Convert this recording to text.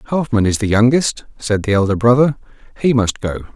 "Halfman is the youngest," said the elder brother. "He must go."